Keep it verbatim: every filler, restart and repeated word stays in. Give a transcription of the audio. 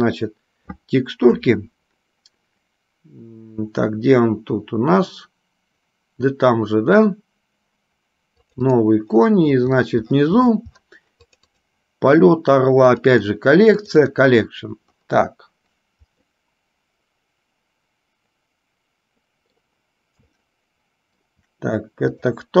Значит, текстурки. Так, где он тут у нас? Да там же, да? Новый конь. И, значит, внизу полет орла. Опять же, коллекция, коллекшн. Так. Так, это кто?